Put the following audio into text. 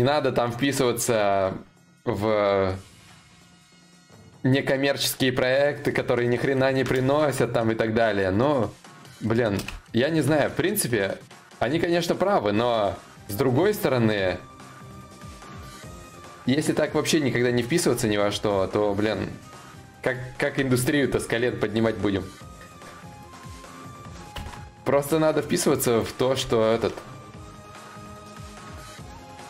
Не надо там вписываться в некоммерческие проекты, которые ни хрена не приносят там и так далее. Но, блин, я не знаю, в принципе, они, конечно, правы, но с другой стороны, если так вообще никогда не вписываться ни во что, то, блин, как индустрию-то с колен поднимать будем? Просто надо вписываться в то, что